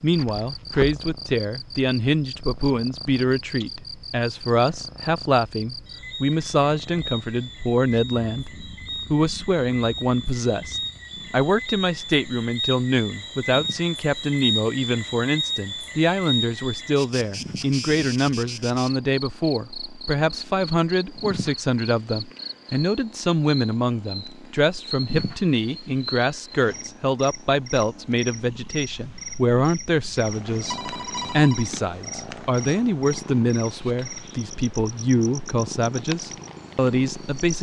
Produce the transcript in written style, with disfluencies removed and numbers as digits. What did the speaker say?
Meanwhile, crazed with terror, the unhinged Papuans beat a retreat. As for us, half laughing, we massaged and comforted poor Ned Land, who was swearing like one possessed. I worked in my stateroom until noon, without seeing Captain Nemo even for an instant. The islanders were still there, in greater numbers than on the day before, perhaps 500 or 600 of them. I noted some women among them, dressed from hip to knee in grass skirts held up by belts made of vegetation. Where aren't there savages? And besides, are they any worse than men elsewhere, these people you call savages? A basic